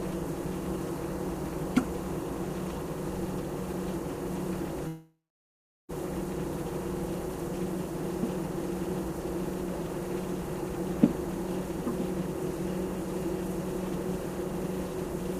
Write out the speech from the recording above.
(no speech)